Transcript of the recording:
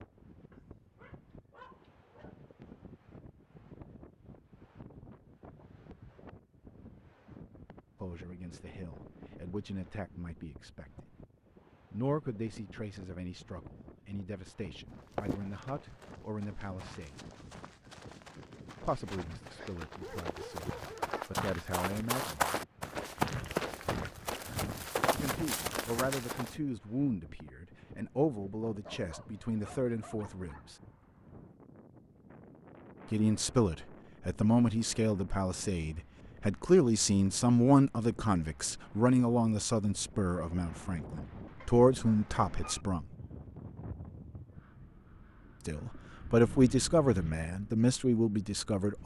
Against the hill, at which an attack might be expected. Nor could they see traces of any struggle, any devastation, either in the hut or in the palisade. Possibly Mr. Spilett would try to see, but that is how I imagine it. Confused, or rather the contused wound appeared, an oval below the chest between the 3rd and 4th ribs. Gideon Spilett, at the moment he scaled the palisade, had clearly seen some one of the convicts running along the southern spur of Mount Franklin, towards whom Top had sprung. Still, but if we discover the man, the mystery will be discovered